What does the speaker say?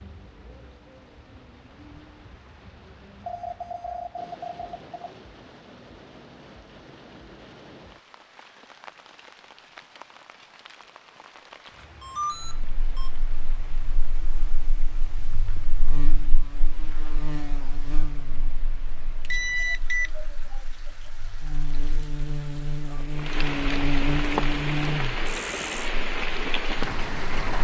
(no speech)